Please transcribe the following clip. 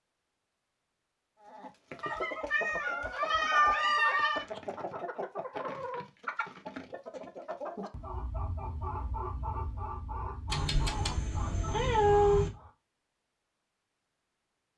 (no speech)